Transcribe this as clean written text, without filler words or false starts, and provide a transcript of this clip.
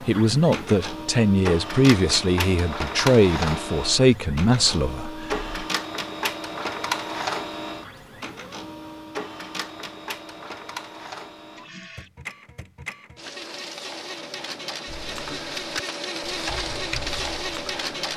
It was not that 10 years previously he had betrayed and forsaken Maslova.